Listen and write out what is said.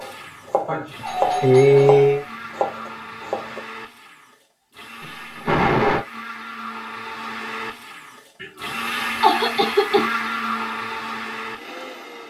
(no speech)